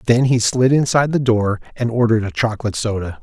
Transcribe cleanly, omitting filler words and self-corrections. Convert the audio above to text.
Then he slid inside the door and ordered a chocolate soda.